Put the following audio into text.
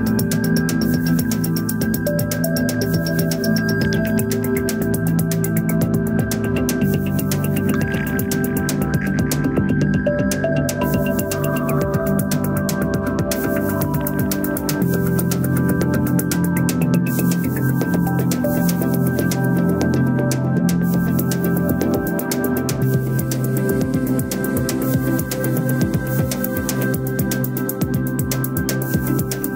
(no speech)